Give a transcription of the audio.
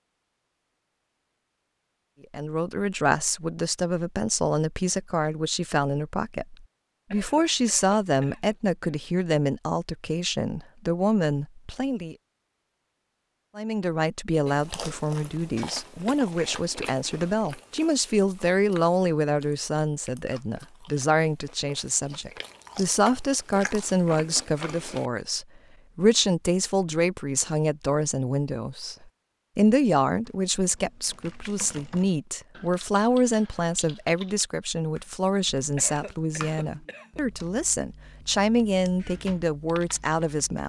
and wrote her address with the stub of a pencil on a piece of card which she found in her pocket. Before she saw them, Edna could hear them in altercation, the woman plainly claiming the right to be allowed to perform her duties, one of which was to answer the bell. She must feel very lonely without her son, said Edna, desiring to change the subject. The softest carpets and rugs covered the floors. Rich and tasteful draperies hung at doors and windows. In the yard, which was kept scrupulously neat, were flowers and plants of every description which flourishes in South Louisiana. To listen, chiming in, taking the words out of his mouth.